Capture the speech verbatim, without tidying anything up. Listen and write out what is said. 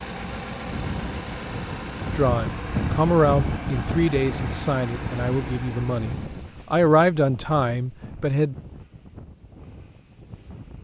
Drawn. Come around in three days and sign it, and I will give you the money. I arrived on time, but had